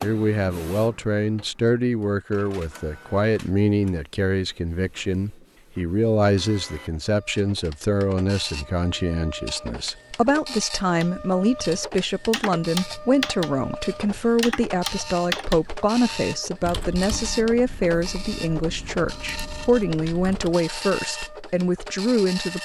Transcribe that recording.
Here we have a well-trained, sturdy worker with a quiet meaning that carries conviction. He realizes the conceptions of thoroughness and conscientiousness. About this time, Mellitus, Bishop of London, went to Rome to confer with the Apostolic Pope Boniface about the necessary affairs of the English Church. Accordingly, he went away first, and withdrew into the